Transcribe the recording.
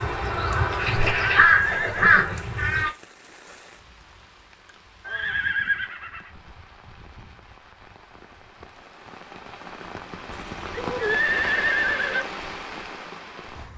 (no speech)